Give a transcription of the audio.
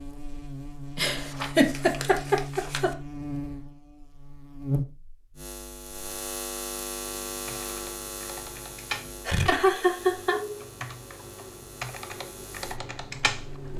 (no speech)